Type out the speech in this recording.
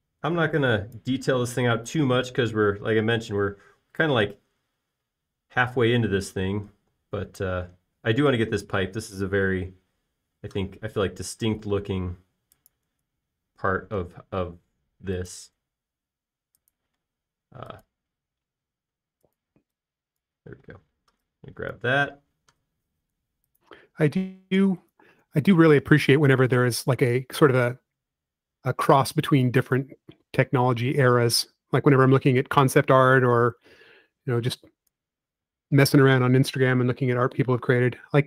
I'm not going to detail this thing out too much because we're, like I mentioned, we're kind of like halfway into this thing, but I do want to get this pipe. This is a very, I feel like distinct looking part of this. There we go. Let me grab that. I do really appreciate whenever there is like a sort of a cross between different technology eras. Like whenever I'm looking at concept art or, you know, just messing around on Instagram and looking at art people have created. Like